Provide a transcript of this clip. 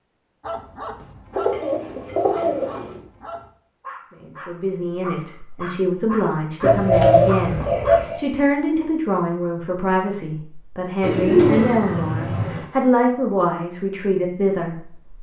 Maids were busy in it, and she was obliged to come down again. She turned into the drawing room for privacy, but Henry and Ellinor had likewise retreated thither.